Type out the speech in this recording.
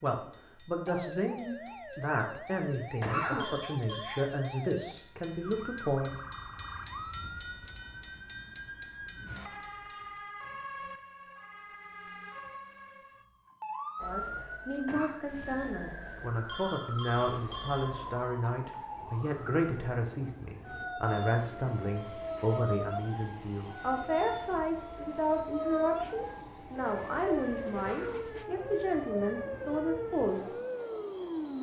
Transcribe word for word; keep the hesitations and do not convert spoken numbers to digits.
Well, but does mean that anything of such a nature as this can be looked upon us need not concern us. When I thought of it now in the silent starry night, a yet greater terror seized me, and I ran stumbling over the uneven hill. A fair flight without interruption? Now I wouldn't mind if the gentleman saw the sport.